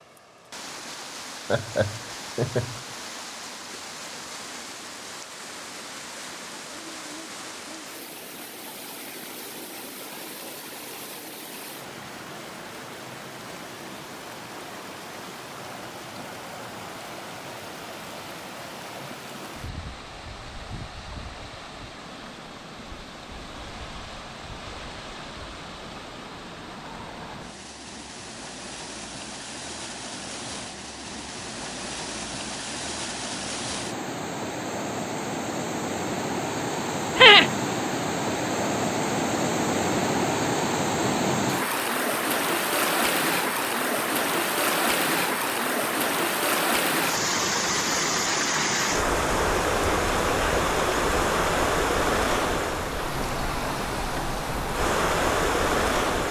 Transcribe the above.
(no speech)